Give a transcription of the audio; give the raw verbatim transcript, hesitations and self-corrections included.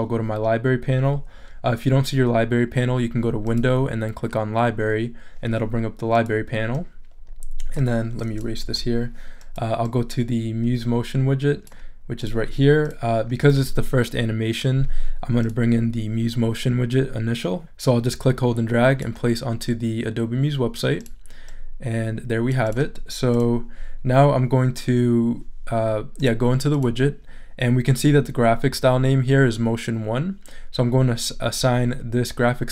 I'll go to my library panel. Uh, if you don't see your library panel, you can go to Window and then click on Library, and that'll bring up the library panel. And then let me erase this here. Uh, I'll go to the Muse Motion widget, which is right here. Uh, because it's the first animation, I'm going to bring in the Muse Motion widget initial. So I'll just click, hold, and drag and place onto the Adobe Muse website. And there we have it. So now I'm going to uh, yeah, go into the widget, and we can see that the graphic style name here is Motion one. So I'm going to assign this graphic